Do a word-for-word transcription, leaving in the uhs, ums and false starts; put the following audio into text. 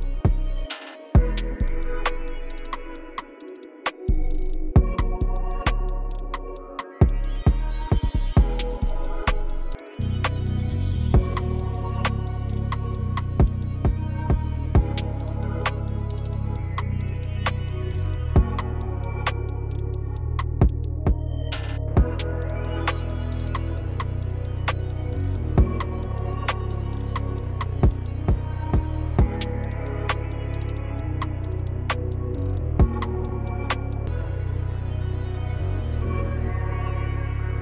(no speech)